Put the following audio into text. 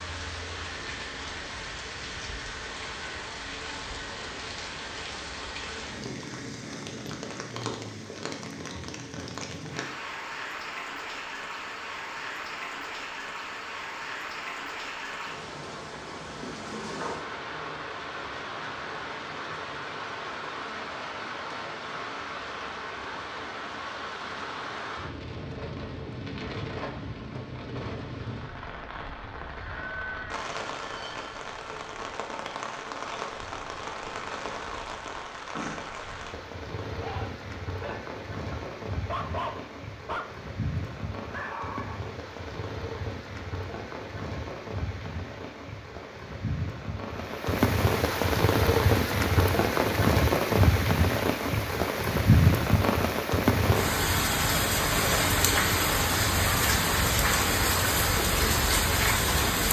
(no speech)